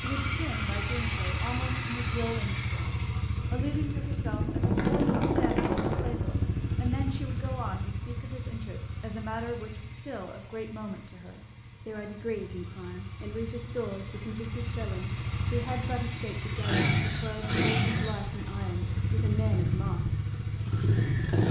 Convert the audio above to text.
with sin by doing so almost in a dual instinct, alluding to herself as a playful dancer in a playbook, and then she would go on to speak of his interests as a matter which was still of great moment to her. There are degrees in crime, and Rufus Dawes, the convicted felon, who had but escaped the gallows for 12 years of life in irons, was a man of mark.